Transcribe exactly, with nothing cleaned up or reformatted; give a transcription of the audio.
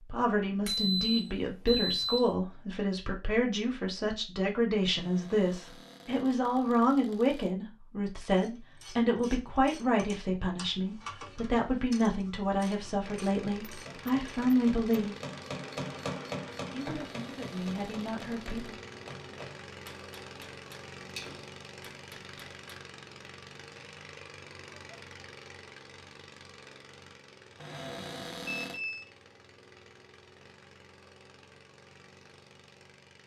Poverty must indeed be a bitter school, if it has prepared you for such degradation as this." "It was all wrong and wicked," Ruth said, "and it will be quite right if they punish me, but that would be nothing to what I have suffered lately. I firmly believe." He would have looked at me had he not heard people.